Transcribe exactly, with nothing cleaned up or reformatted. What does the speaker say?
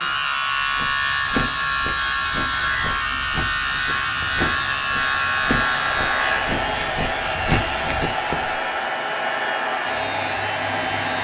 (no speech)